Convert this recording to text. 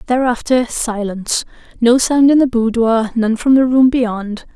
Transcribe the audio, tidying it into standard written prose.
Thereafter, silence. No sound in the boudoir, none from the room beyond.